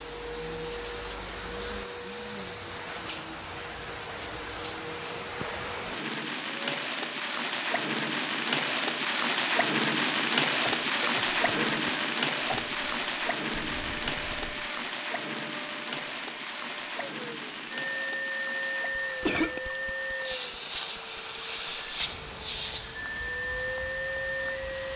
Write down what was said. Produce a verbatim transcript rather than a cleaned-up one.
(no speech)